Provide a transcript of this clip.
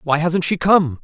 Why hasn't she come?